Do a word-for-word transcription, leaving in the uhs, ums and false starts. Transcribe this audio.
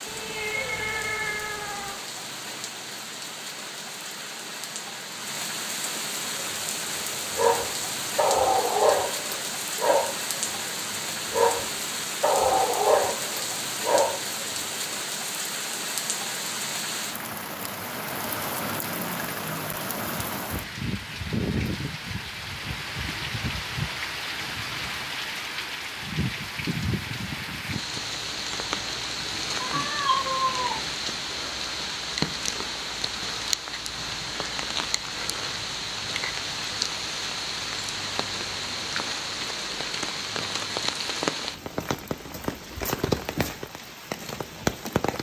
(no speech)